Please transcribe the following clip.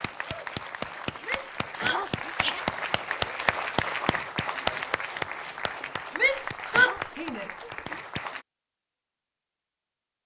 Mr. Penis.